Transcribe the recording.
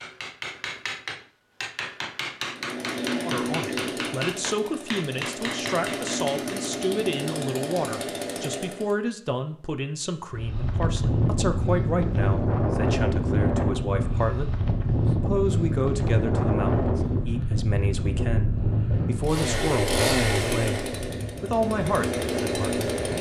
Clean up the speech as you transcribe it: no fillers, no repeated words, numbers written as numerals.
water on it. Let it soak a few minutes to extract the salt and stew it in a little water. Just before it is done, put in some cream and parsley. "Nuts are quite ripe now," said Chanticleer to his wife Partlet. "Suppose we go together to the mountains, eat as many as we can, before the squirrel gets away." "With all my heart," said Partlet.